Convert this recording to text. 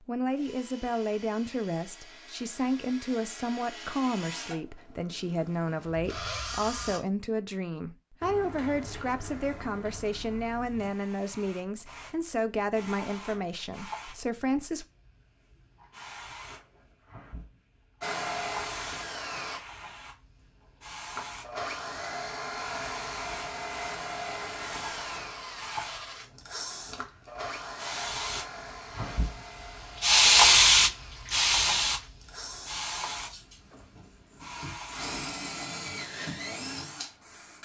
When Lady Isabel lay down to rest, she sank into a somewhat calmer sleep than she had known of late, also into a dream. I overheard scraps of their conversation now and then in those meetings, and so gathered my information. Sir Francis